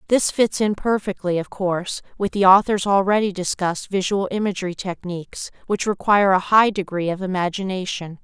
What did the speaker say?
This fits in perfectly, of course, with the author's already discussed visual imagery techniques, which require a high degree of imagination.